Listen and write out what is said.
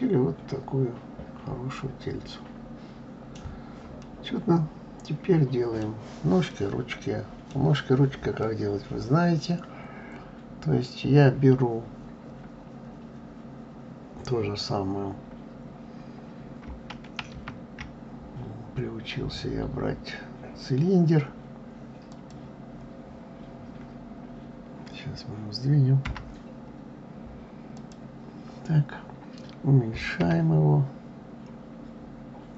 Или вот такую хорошую тельцу. Что-то теперь делаем ножки, ручки. Ножки, ручки как делать, вы знаете. То есть я беру то же самое. Приучился я брать цилиндр. Сейчас мы его сдвинем. Так, уменьшаем его.